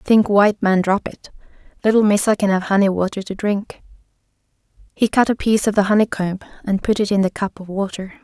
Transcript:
Think white man drop it. Little Missa can have honey water to drink. He cut a piece of the honeycomb and put it in the cup of water.